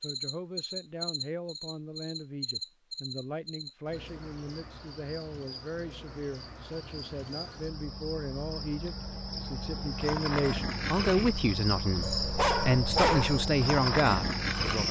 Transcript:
So Jehovah sent down hail upon the land of Egypt, and the lightning flashing in the midst of the hail was very severe, such as had not been before in all Egypt since it became a nation. I'll go with you to Nottingham, and Stockling shall stay here on guard.